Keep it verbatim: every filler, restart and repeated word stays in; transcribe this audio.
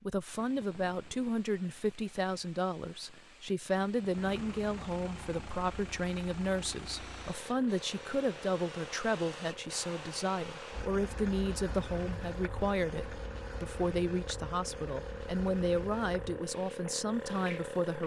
With a fund of about two hundred fifty thousand dollars, she founded the Nightingale Home for the Proper Training of Nurses, a fund that she could have doubled or trebled had she so desired, or if the needs of the home had required it, before they reached the hospital. And when they arrived, it was often some time before the